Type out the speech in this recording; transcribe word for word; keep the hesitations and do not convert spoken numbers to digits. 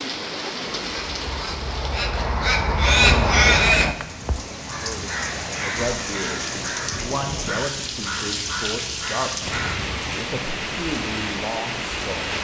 Oh, a Gladiator is one relatively big short, sharp man with a peculiarly long skull.